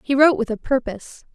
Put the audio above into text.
He wrote with a purpose.